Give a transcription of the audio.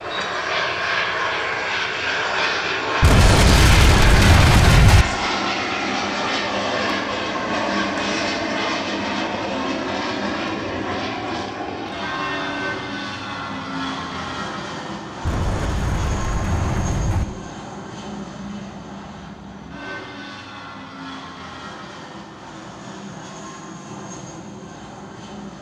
(no speech)